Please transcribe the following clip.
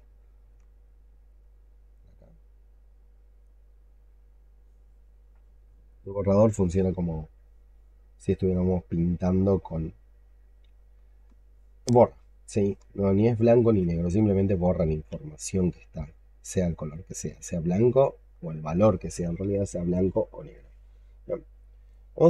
Acá. El borrador funciona como si estuviéramos pintando con borra, ¿sí? No, ni es blanco ni negro, simplemente borra la información que está, sea el color que sea blanco o el valor que sea, en realidad sea blanco o negro. Bien.